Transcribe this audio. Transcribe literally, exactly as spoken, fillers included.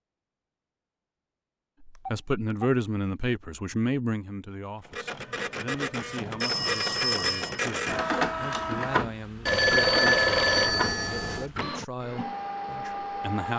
has put an advertisement in the papers, which may bring him to the office. Then we can see how much of this story is true. How glad I am this is a dreadful trial. And the